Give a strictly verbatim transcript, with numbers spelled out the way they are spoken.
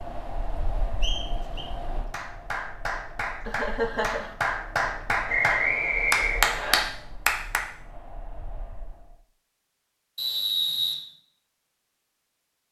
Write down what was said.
(no speech)